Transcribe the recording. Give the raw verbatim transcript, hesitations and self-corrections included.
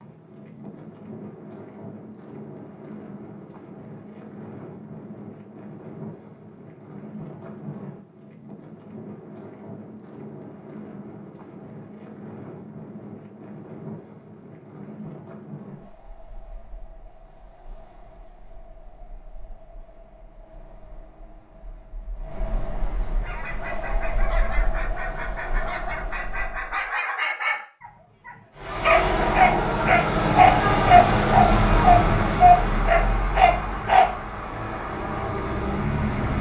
(no speech)